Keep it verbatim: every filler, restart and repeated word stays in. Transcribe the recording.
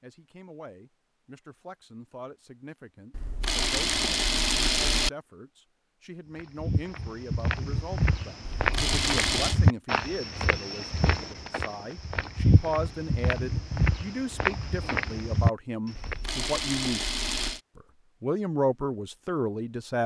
As he came away, Mister Flexen thought it significant that though his efforts, she had made no inquiry about the result of them. It would be a blessing if he did, said Elizabeth with a sigh. She paused and added, "You do speak differently about him to what you used to." William Roper was thoroughly dissatisfied.